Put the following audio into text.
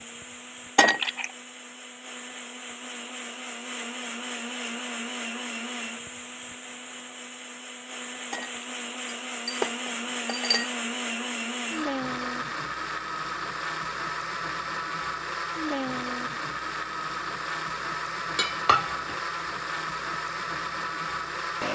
(no speech)